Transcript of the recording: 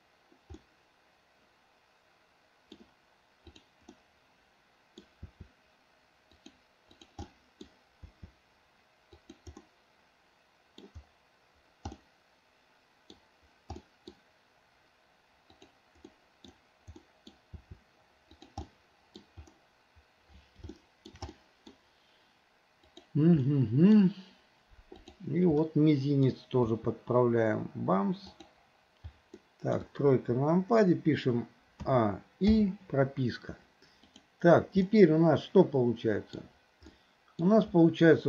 И вот мизинец тоже подправляем. Бамс. Так, тройка на лампаде. Пишем А и прописка. Так, теперь у нас что получается? У нас получается